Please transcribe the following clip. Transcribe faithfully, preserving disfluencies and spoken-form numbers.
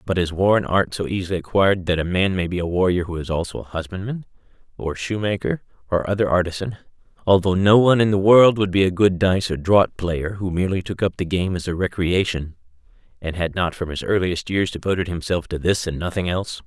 But is war and art so easily acquired that a man may be a warrior who is also a husbandman, or shoemaker, or other artisan? Although no one in the world would be a good dice or draught player who merely took up the game as a recreation, and had not from his earliest years devoted himself to this and nothing else.